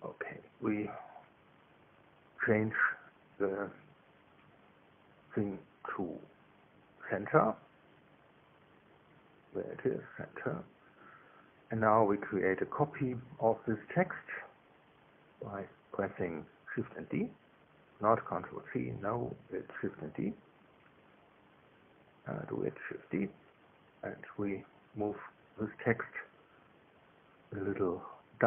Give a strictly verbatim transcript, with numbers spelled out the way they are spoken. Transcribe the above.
Okay, we change the thing to center, where it is, center. And now we create a copy of this text by pressing Shift and D, not Control C, no, it's Shift and D. Uh, do it, Shift D, and we move this text a little